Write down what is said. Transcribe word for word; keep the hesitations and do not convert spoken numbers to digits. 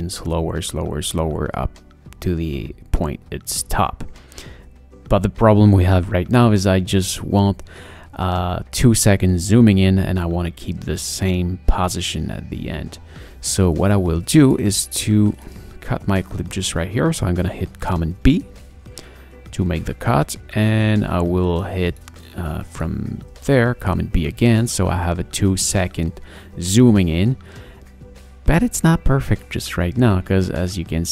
slower, slower, slower up to the point it's top. But the problem we have right now is I just want uh, two seconds zooming in, and I want to keep the same position at the end. So what I will do is to cut my clip just right here. So I'm gonna hit Command B to make the cut, and I will hit uh, from there Command B again, so I have a two second zooming in. But it's not perfect just right now, because as you can